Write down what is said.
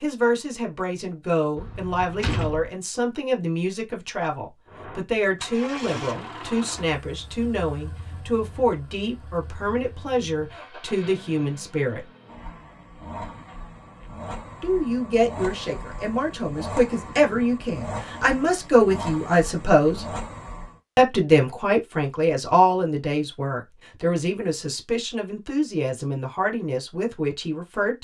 His verses have brazen go and lively color and something of the music of travel, but they are too liberal, too snappish, too knowing to afford deep or permanent pleasure to the human spirit. Do you get your shaker and march home as quick as ever you can? I must go with you, I suppose. Accepted them quite frankly as all in the day's work. There was even a suspicion of enthusiasm in the heartiness with which he referred